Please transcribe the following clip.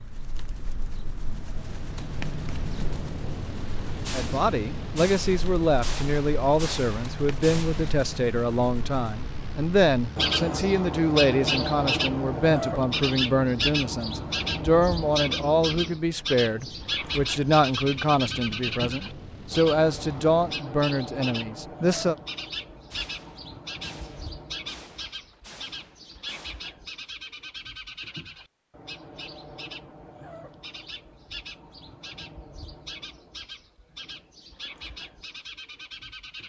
At Body, legacies were left to nearly all the servants who had been with the testator a long time, and then, since he and the two ladies and Conniston were bent upon proving Bernard's innocence, Durham wanted all who could be spared, which did not include Conniston, to be present, so as to daunt Bernard's enemies. This